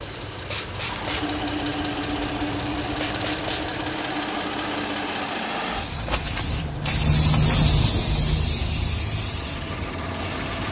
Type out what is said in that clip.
(no speech)